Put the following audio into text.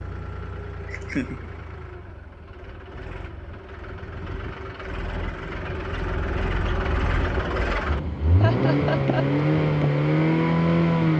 (no speech)